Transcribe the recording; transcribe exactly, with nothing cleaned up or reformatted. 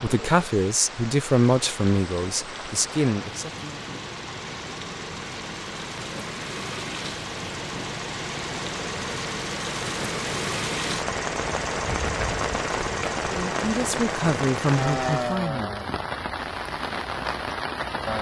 With the Kafirs, who differ much from Negroes, the skin, except in this recovery from her confinement.